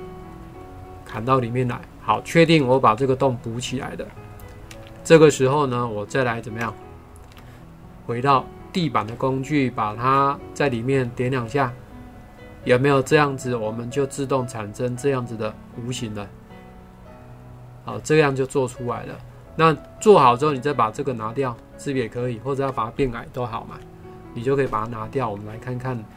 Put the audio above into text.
砍到里面来。好，确定我把这个洞补起来的。这个时候呢，我再来怎么样？回到地板的工具，把它在里面点2下，有没有这样子？我们就自动产生这样子的弧形了。好，这样就做出来了。那做好之后，你再把这个拿掉，是不是也可以？或者要把它变矮都好嘛，你就可以把它拿掉。我们来看看